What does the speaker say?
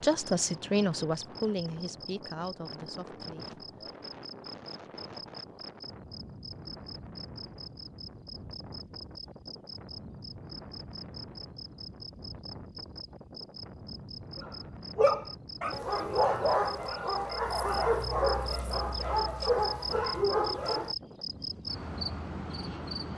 Just as Citrinus was pulling his beak out of the soft leaf,